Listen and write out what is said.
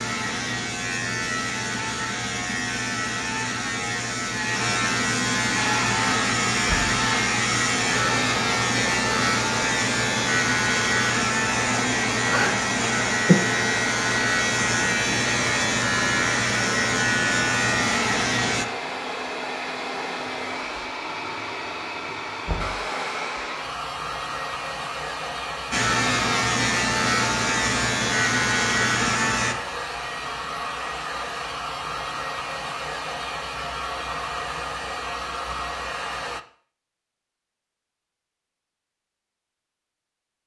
(no speech)